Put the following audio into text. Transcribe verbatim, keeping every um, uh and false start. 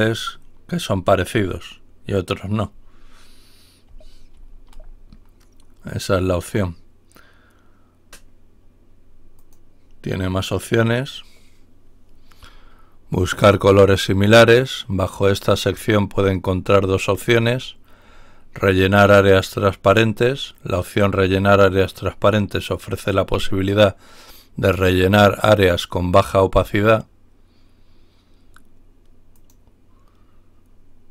es que son parecidos y otros no. Esa es la opción. Tiene más opciones. Buscar colores similares. Bajo esta sección puede encontrar dos opciones. Rellenar áreas transparentes. La opción rellenar áreas transparentes ofrece la posibilidad de rellenar áreas con baja opacidad.